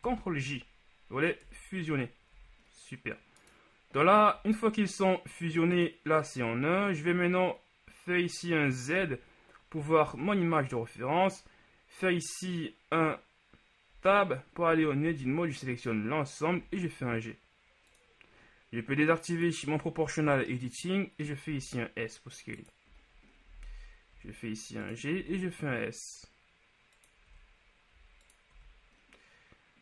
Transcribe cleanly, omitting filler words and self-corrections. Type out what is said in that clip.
CTRL J. Vous voulez fusionner. Super. Donc là, une fois qu'ils sont fusionnés, là c'est en 1. Je vais maintenant faire ici un Z pour voir mon image de référence. Faire ici un Tab pour aller au Edit Mode. Je sélectionne l'ensemble et je fais un G. Je peux désactiver ici mon Proportional Editing et je fais ici un S pour scaler. Je fais ici un G et je fais un S.